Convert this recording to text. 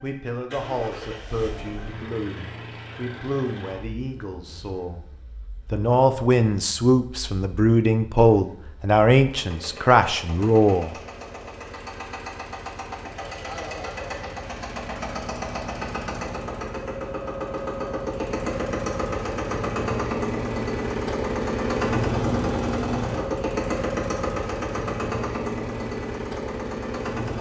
We pillar the halls of perfumed bloom, we bloom where the eagles soar. The north wind swoops from the brooding pole, and our ancients crash and roar.